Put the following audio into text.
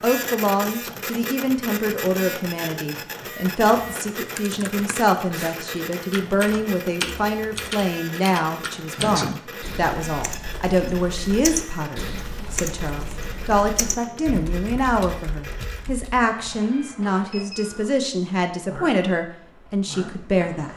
Oak belonged to the even-tempered order of humanity, and felt the secret fusion of himself in Bathsheba to be burning with a finer flame now that she was gone. That was all. I don't know where she is, Potter, said Charles. Dolly took back dinner nearly an hour for her. His actions, not his disposition, had disappointed her, and she could bear that.